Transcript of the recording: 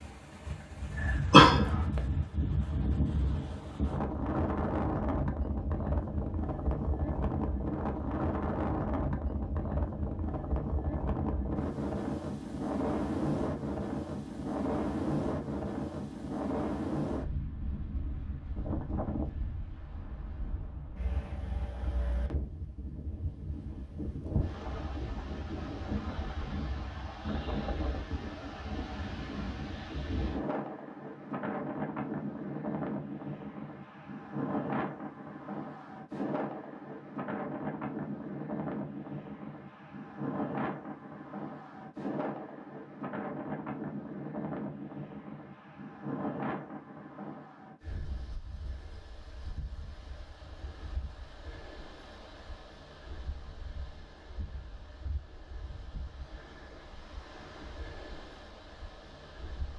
(no speech)